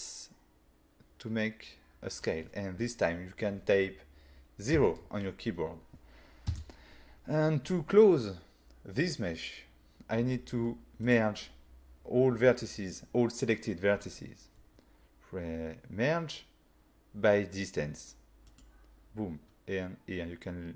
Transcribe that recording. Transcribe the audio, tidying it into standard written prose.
to make a scale, and this time you can type 0 on your keyboard. And to close this mesh, I need to merge all vertices, all selected vertices. Merge by distance. Boom. And here you can